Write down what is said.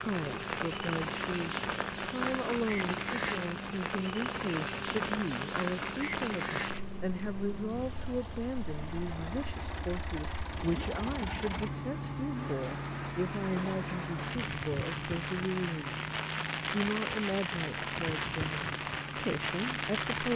Hi, listeners to Time Alone with Crystal, speaking weekly. If you are a true cynic and have resolved to abandon these vicious courses which I should detest you for if I imagined you capable of so doing, do not imagine it, Lord John. Hasten at the